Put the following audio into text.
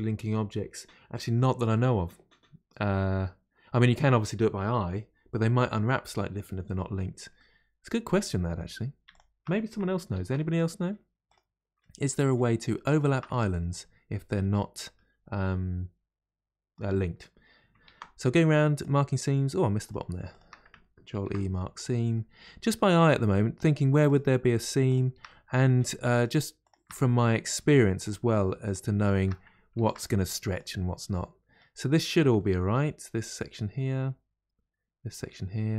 linking objects. Actually, not that I know of. I mean, you can obviously do it by eye, but they might unwrap slightly different if they're not linked. It's a good question, that, actually. Maybe someone else knows. Anybody else know? Is there a way to overlap islands if they're not linked? So going around, marking seams. Oh, I missed the bottom there. Control E, mark seam. Just by eye at the moment, thinking where would there be a seam, and just from my experience as well as to knowing what's going to stretch and what's not. So this should all be alright. This section here, this section here.